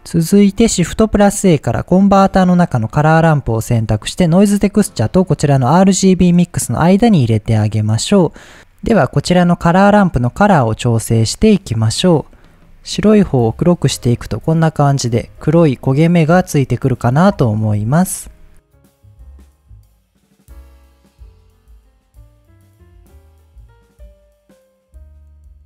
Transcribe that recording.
続いてシフトプラス A からコンバーターの中のカラーランプを選択してノイズテクスチャとこちらの RGB ミックスの間に入れてあげましょう。ではこちらのカラーランプのカラーを調整していきましょう。白い方を黒くしていくとこんな感じで黒い焦げ目がついてくるかなと思います。